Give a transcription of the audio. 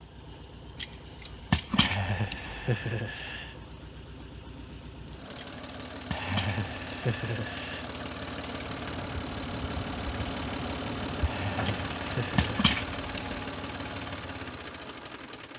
(no speech)